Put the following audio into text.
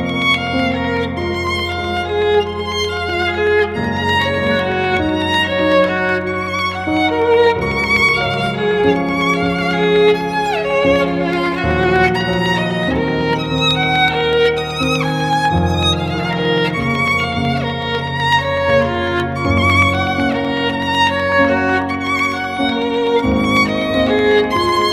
(no speech)